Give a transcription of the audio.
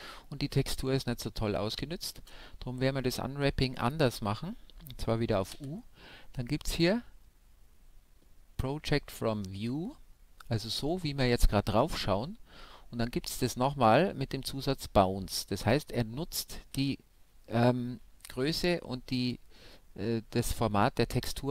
und die Textur ist nicht so toll ausgenutzt. Darum werden wir das Unwrapping anders machen. Und zwar wieder auf U. Dann gibt es hier Project from View, also so wie wir jetzt gerade drauf schauen. Und dann gibt es das nochmal mit dem Zusatz Bounce. Das heißt, er nutzt die Größe und das Format der Textur